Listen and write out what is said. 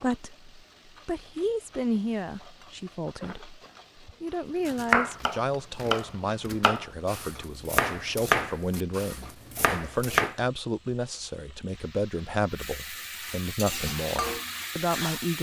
But he's been here, she faltered. You don't realize... Giles Tall's miserly nature had offered to his lodger shelter from wind and rain, and the furniture absolutely necessary to make a bedroom habitable, and nothing more. About my ego.